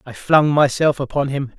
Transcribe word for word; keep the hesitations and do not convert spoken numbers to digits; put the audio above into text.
I flung myself upon him,